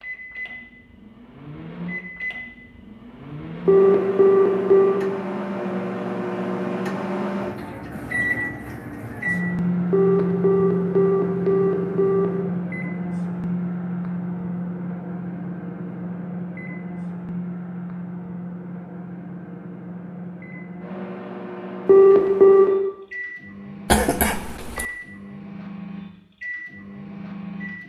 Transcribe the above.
(no speech)